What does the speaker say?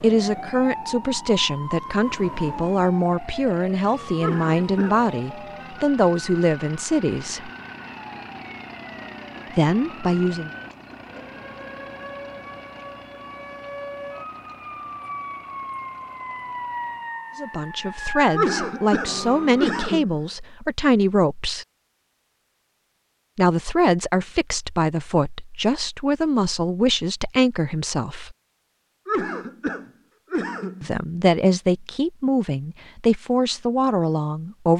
It is a current superstition that country people are more pure and healthy in mind and body than those who live in cities. Then, by using a bunch of threads, like so many cables or tiny ropes. Now the threads are fixed by the foot, just where the muscle wishes to anchor himself. That as they keep moving, they force the water along over